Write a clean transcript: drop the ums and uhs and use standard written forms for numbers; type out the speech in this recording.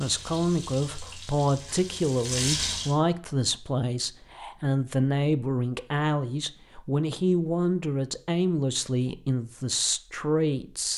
Raskolnikov particularly liked this place and the neighboring alleys when he wandered aimlessly in the streets.